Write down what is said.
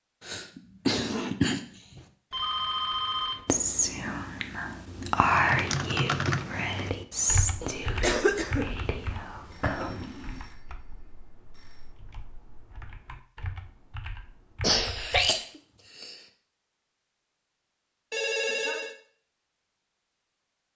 Soon. Are you ready? Student radio coming.